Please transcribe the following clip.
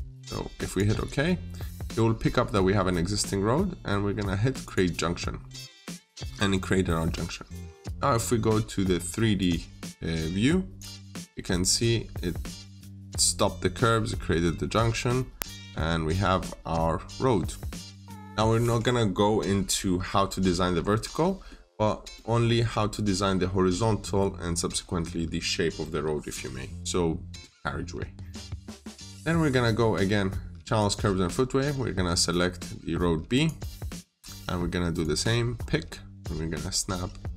So if we hit OK, it will pick up that we have an existing road, and we're gonna hit create junction, and it created our junction. Now if we go to the 3D view, you can see it stopped the curbs, it created the junction, and we have our road. Now we're not gonna go into how to design the vertical, but only how to design the horizontal and subsequently the shape of the road, if you may, so carriageway. Then we're gonna go again, channels, curbs and footway. We're gonna select the road B, and we're gonna do the same pick, and we're gonna snap